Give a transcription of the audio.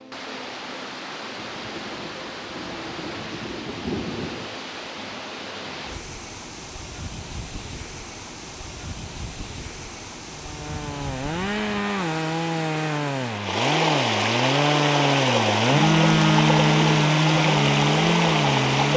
(no speech)